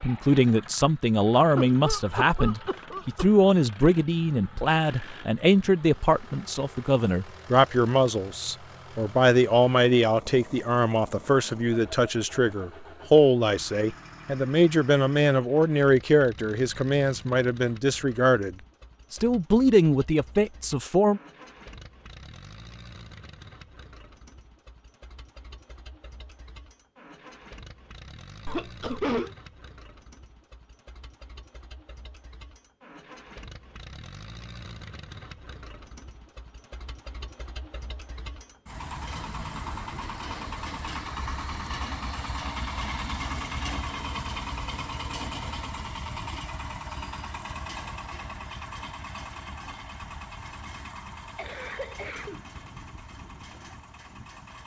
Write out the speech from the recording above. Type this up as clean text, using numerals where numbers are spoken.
Concluding that something alarming must have happened, he threw on his brigandine and plaid and entered the apartments of the governor. "Drop your muzzles, or by the Almighty I'll take the arm off the first of you that touches trigger. Hold, I say." Had the major been a man of ordinary character, his commands might have been disregarded. Still bleeding with the effects of form...